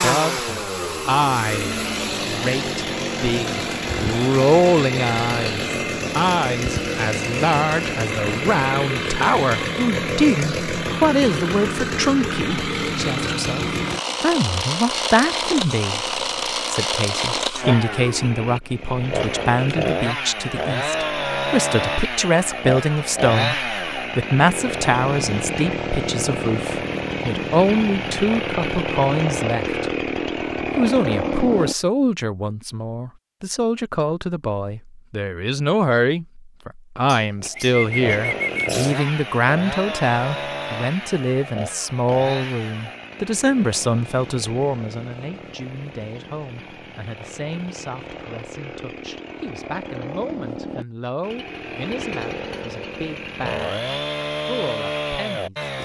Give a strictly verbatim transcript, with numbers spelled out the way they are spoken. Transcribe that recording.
Doug, I rate big rolling eyes. Eyes as large as the round tower. Oh dear, what is the word for trunky? She asked herself. I wonder what that can be, said Katy, indicating the rocky point which bounded the beach to the east, where stood a picturesque building of stone, with massive towers and steep pitches of roof, with only two copper coins left. He was only a poor soldier once more. The soldier called to the boy, "There is no hurry, for I am still here." Leaving the Grand Hotel, he went to live in a small room. The December sun felt as warm as on a late June day at home, and had the same soft, caressing touch. He was back in a moment, and lo, in his mouth was a big bag full of pennies.